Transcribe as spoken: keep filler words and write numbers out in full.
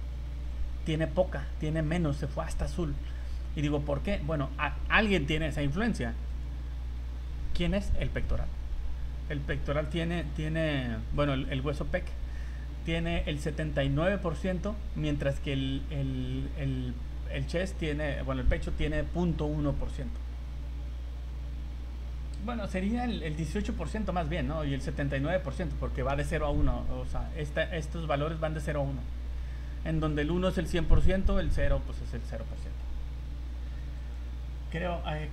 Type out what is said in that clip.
tiene poca, tiene menos, se fue hasta azul. Y digo, ¿por qué? Bueno, a, alguien tiene esa influencia. ¿Quién es? El pectoral. El pectoral tiene, tiene bueno, el, el hueso pec tiene el setenta y nueve por ciento, mientras que el, el, el, el chest tiene, bueno, el pecho tiene cero punto uno por ciento. Bueno, sería el, el dieciocho por ciento más bien, ¿no? Y el setenta y nueve por ciento, porque va de cero a uno. O sea, esta, estos valores van de cero a uno. En donde el uno es el cien por ciento, el cero pues es el cero por ciento. Creo, eh,